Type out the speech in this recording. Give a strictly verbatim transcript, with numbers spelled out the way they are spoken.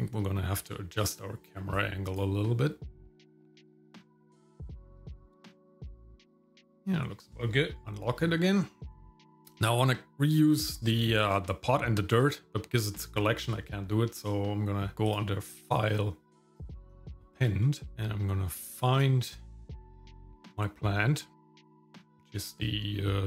I think we're going to have to adjust our camera angle a little bit. Yeah, looks about good. Unlock it again. Now I want to reuse the uh, the pot and the dirt, but because it's a collection, I can't do it. So I'm going to go under File, Append, and I'm going to find my plant, which is the uh,